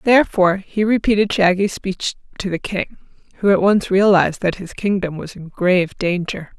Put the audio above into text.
Therefore, he repeated Shaggy's speech to the king, who at once realized that his kingdom was in grave danger.